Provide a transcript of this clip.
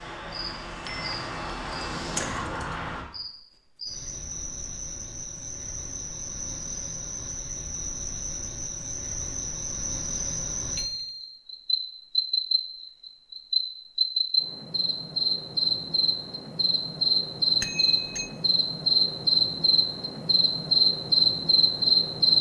(no speech)